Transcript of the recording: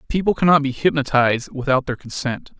People cannot be hypnotized without their consent.